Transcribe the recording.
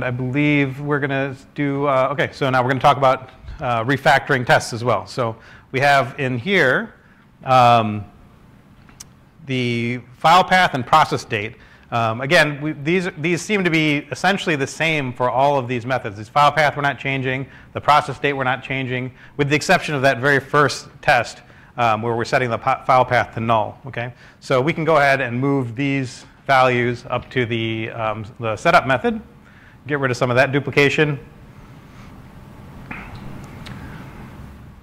I believe we're going to do, okay, so now we're going to talk about refactoring tests as well. So we have in here the file path and process date. Again, these seem to be essentially the same for all of these methods. This file path we're not changing, the process date we're not changing, with the exception of that very first test where we're setting the file path to null. Okay, so we can go ahead and move these values up to the setup method, get rid of some of that duplication.